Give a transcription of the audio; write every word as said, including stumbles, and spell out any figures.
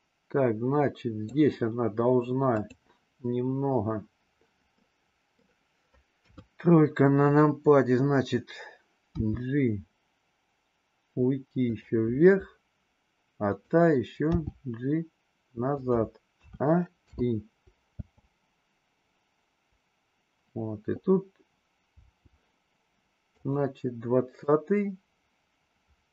Так, значит, здесь она должна немного... Тройка на нампаде, значит, G уйти еще вверх, а та еще G назад. А, и. Вот, и тут, значит, двадцатый.